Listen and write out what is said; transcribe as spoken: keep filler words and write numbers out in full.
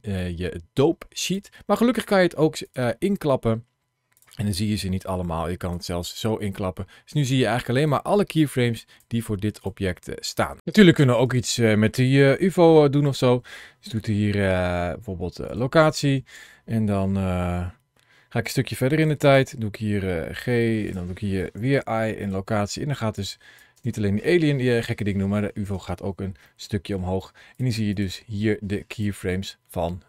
uh, je dope sheet. Maar gelukkig kan je het ook uh, inklappen. En dan zie je ze niet allemaal. Je kan het zelfs zo inklappen. Dus nu zie je eigenlijk alleen maar alle keyframes die voor dit object uh, staan. Natuurlijk kunnen we ook iets uh, met die uh, U F O uh, doen of zo. Dus doet hij hier uh, bijvoorbeeld uh, locatie. En dan uh, ga ik een stukje verder in de tijd. Doe ik hier uh, G. En dan doe ik hier weer I in locatie. En dan gaat dus niet alleen die alien die uh, gekke ding doen. Maar de U F O gaat ook een stukje omhoog. En dan zie je dus hier de keyframes van